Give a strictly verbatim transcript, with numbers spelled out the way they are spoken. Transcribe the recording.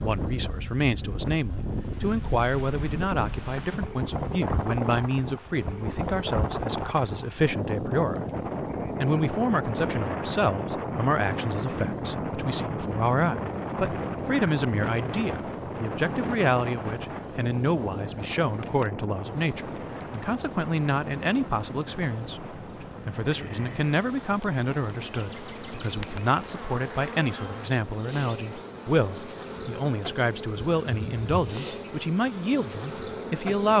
One resource remains to us, namely, to inquire whether we do not occupy different points of view when by means of freedom we think ourselves as causes efficient a priori, and when we form our conception of ourselves from our actions as effects which we see before our eyes. But freedom is a mere idea, the objective reality of which can in no wise be shown according to laws of nature, and consequently not in any possible experience, and for this reason it can never be comprehended or understood, because we cannot support it by any sort of example or analogy. Will, he only ascribes to his will any indulgence which he might yield them if he allowed